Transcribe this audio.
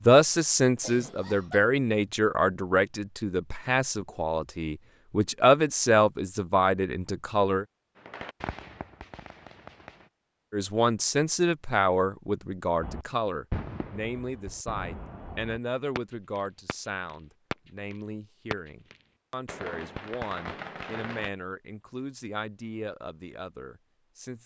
Thus, the senses of their very nature are directed to the passive quality, which of itself is divided into color. There is one sensitive power with regard to color, namely the sight, and another with regard to sound, namely hearing. On the contrary, one, in a manner, includes the idea of the other, since